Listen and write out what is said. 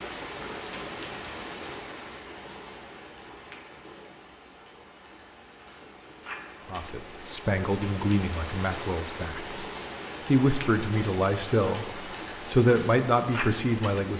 Fawcett, spangled and gleaming like a mackerel's back. He whispered to me to lie still, so that it might not be perceived my leg was